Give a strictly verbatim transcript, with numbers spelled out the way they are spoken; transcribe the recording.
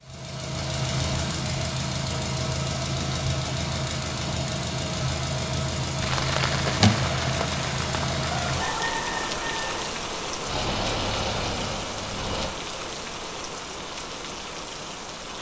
(no speech)